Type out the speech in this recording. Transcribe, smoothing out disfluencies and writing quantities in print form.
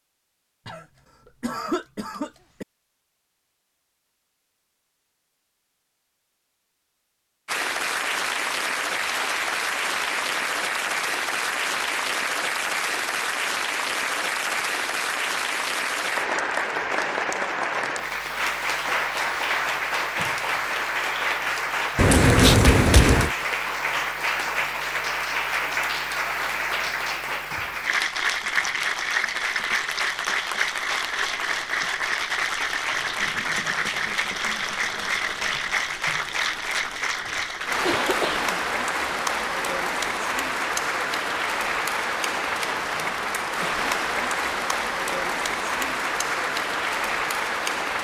(no speech)